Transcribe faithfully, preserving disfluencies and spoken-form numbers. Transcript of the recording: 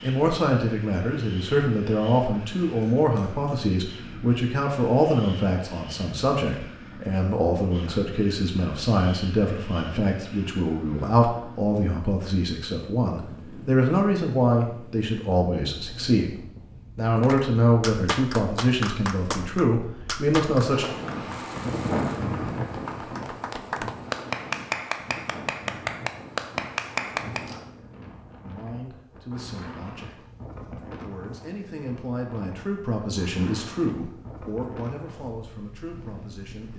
In more scientific matters, it is certain that there are often two or more hypotheses which account for all the known facts on some subject, and although in such cases men of science endeavor to find facts which will rule out all the hypotheses except one, there is no reason why they should always succeed. Now, in order to know whether two propositions can both be true, we must know such mind to a single object. In other words, anything implied by a true proposition is true, or whatever follows from a true proposition